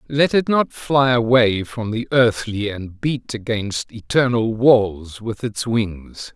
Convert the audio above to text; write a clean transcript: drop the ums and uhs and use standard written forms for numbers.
Let it not fly away from the earthly and beat against eternal walls with its wings.